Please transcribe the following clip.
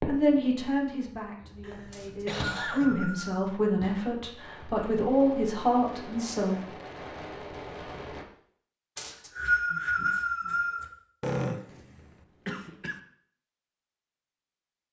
And then he turned his back to the young ladies and threw himself with an effort, but with all his heart and soul.